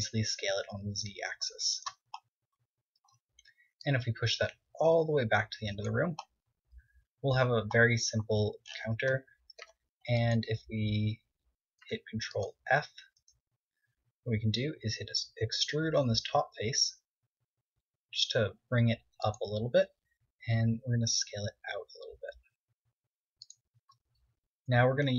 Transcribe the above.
easily scale it on the z-axis. And if we push that all the way back to the end of the room, we'll have a very simple counter. And if we hit Control F, what we can do is hit extrude on this top face, just to bring it up a little bit, and we're going to scale it out a little bit. Now we're going to